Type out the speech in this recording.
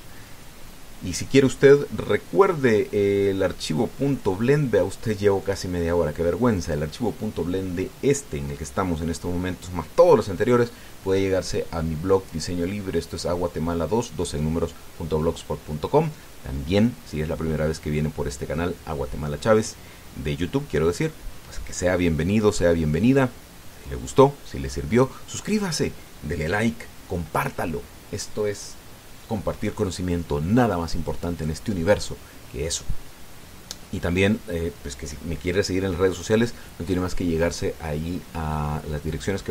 Y si quiere usted, recuerde el archivo .blend. Vea usted, llevo casi media hora, qué vergüenza. El archivo .blend de en el que estamos en estos momentos, más todos los anteriores, puede llegarse a mi blog Diseño Libre. Esto es aguatemala2, 2 en números, .blogspot.com. También, si es la primera vez que viene por este canal, Aguatemala Chávez, de YouTube, quiero decir, pues que sea bienvenido, sea bienvenida. Si le gustó, si le sirvió, suscríbase, dele like, compártalo. Esto es compartir conocimiento, nada más importante en este universo que eso. Y también, pues que si me quiere seguir en las redes sociales, no tiene más que llegarse ahí a las direcciones que